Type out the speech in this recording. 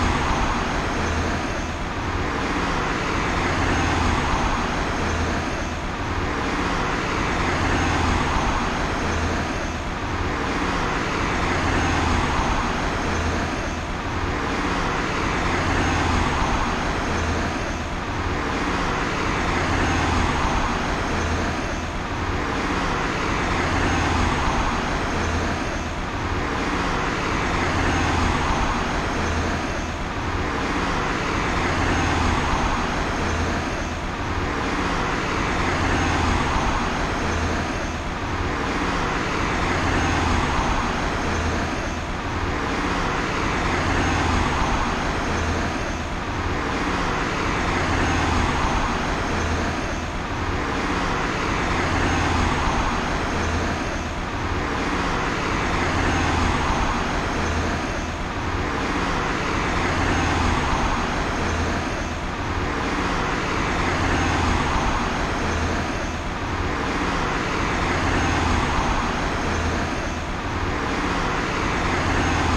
(no speech)